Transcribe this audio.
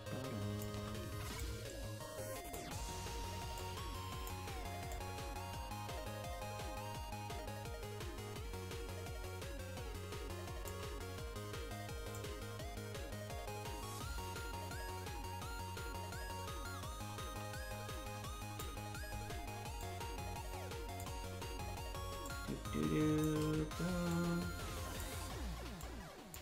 Do-do-do.